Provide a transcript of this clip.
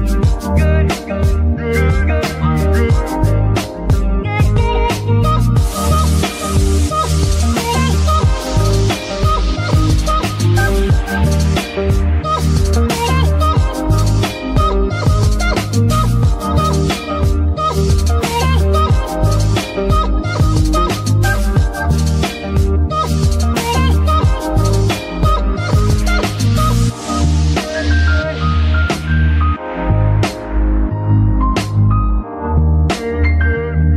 (no speech)